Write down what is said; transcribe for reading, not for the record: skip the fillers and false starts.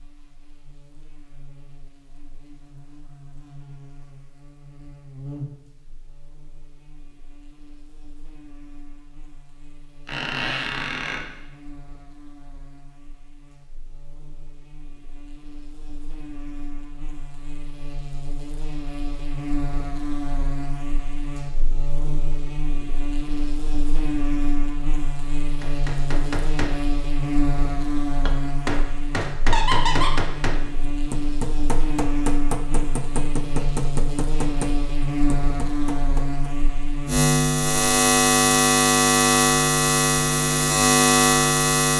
(no speech)